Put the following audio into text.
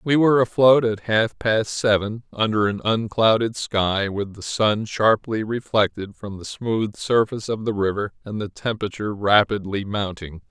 We were afloat at 7:30 under an unclouded sky with the sun sharply reflected from the smooth surface of the river and the temperature rapidly mounting.